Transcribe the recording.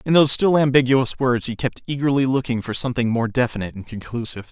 In those still ambiguous words, he kept eagerly looking for something more definite and conclusive.